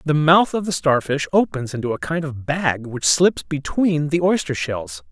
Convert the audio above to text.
The mouth of the starfish opens into a kind of bag which slips between the oyster shells.